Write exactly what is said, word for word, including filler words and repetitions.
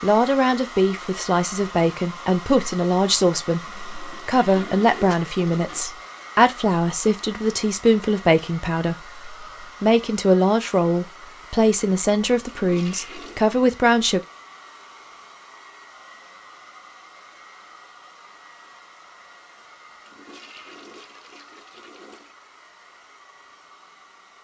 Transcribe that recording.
Lard a round of beef with slices of bacon and put in a large saucepan. Cover and let brown a few minutes. Add flour sifted with a teaspoonful of baking powder. Make into a large roll, place in the centre of the prunes, cover with brown sugar.